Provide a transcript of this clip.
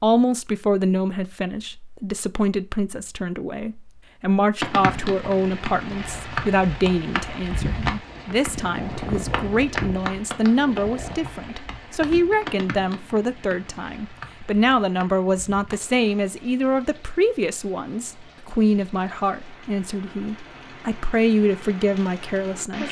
Almost before the gnome had finished, the disappointed princess turned away and marched off to her own apartments without deigning to answer him. This time, to his great annoyance, the number was different, so he reckoned them for the third time. But now the number was not the same as either of the previous ones. "Queen of my heart," answered he, "I pray you to forgive my carelessness.